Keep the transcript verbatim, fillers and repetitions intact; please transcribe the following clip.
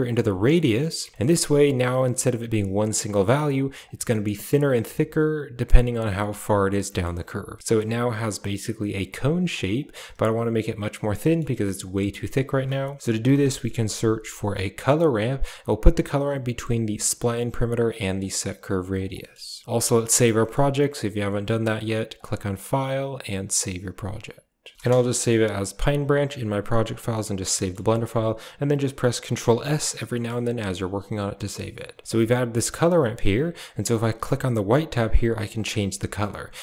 into the radius, and this way now instead of it being one single value, it's going to be thinner and thicker depending on how far it is down the curve. So it now has basically a cone shape, but I want to make it much more thin because it's way too thick right now. So to do this, we can search for a color ramp. We'll put the color ramp between the spline perimeter and the set curve radius. Also, let's save our project. So if you haven't done that yet, click on File and Save your project. And I'll just save it as Pine Branch in my project files and just save the Blender file, and then just press control S every now and then as you're working on it to save it. So we've added this color ramp here, and so if I click on the white tab here, I can change the color.